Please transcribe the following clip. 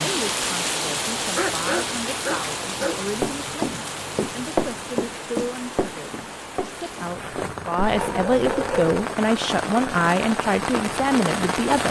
English controversy from 500,000 have already been claimed, and the question is still unsettled. I set out as far as ever it would go, and I shut one eye and tried to examine it with the other.